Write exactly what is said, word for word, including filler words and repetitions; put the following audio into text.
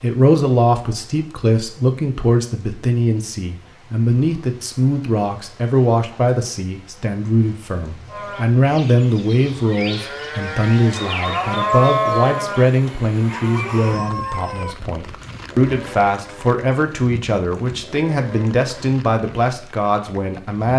It rose aloft with steep cliffs looking towards the Bithynian Sea, and beneath it smooth rocks, ever washed by the sea, stand rooted firm. And round them the wave rolls and thunders loud, and above, wide-spreading plane trees grow on the topmost point, rooted fast forever to each other, which thing had been destined by the blessed gods when a man